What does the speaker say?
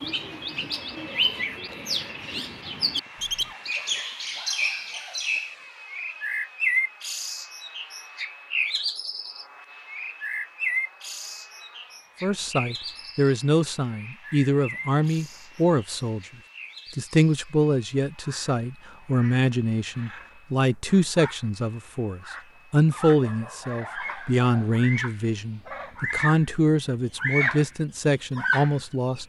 First sight, there is no sign, either of army or of soldiers. Distinguishable as yet to sight or imagination lie two sections of a forest, unfolding itself beyond range of vision, the contours of its more distant section almost lost